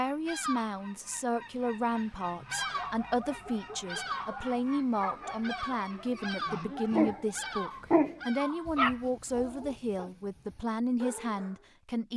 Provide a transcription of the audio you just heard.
Various mounds, circular ramparts, and other features are plainly marked on the plan given at the beginning of this book, and anyone who walks over the hill with the plan in his hand can